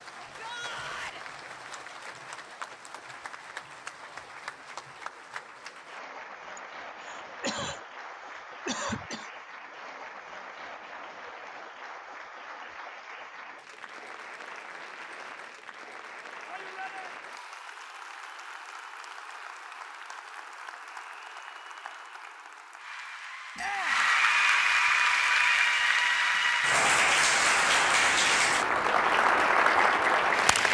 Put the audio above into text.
God! Are you ready?